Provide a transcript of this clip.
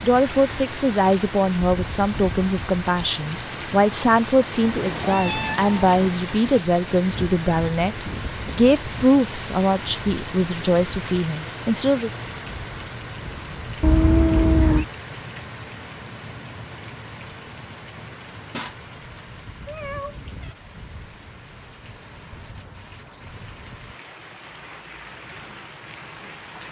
Dorriforth fixed his eyes upon her with some tokens of compassion, while Sandford seemed to exult, and by his repeated welcomes to the baronet, gave proofs how much he was rejoiced to see him. Instead of